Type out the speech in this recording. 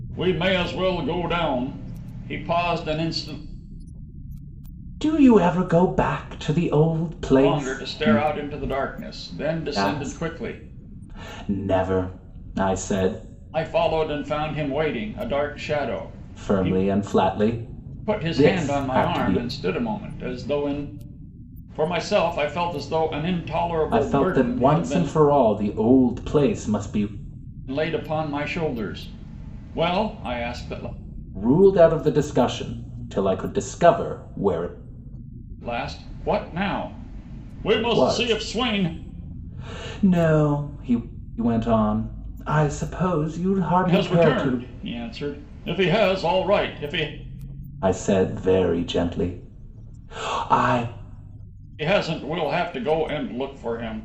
We may as well go down. He paused an instant. Do you ever go back to the old place? Longer to stare out into the darkness, then descended quickly. Never, I said. I followed and found him waiting, a dark shadow. Firmly and flatly. Put his hand on my arm and stood a moment, as though in... For myself, I felt as though an intolerable burden... I felt that once and for all the old place must be... laid upon my shoulders. Well, I asked at last. Ruled out of the discussion, till I could discover where it... Last, what now? We must see if Swain... No, he went on. I suppose you'd hardly care to... Has returned, he answered. If he has, all right. If he... I said very gently. He hasn't, we'll have to go and look for him.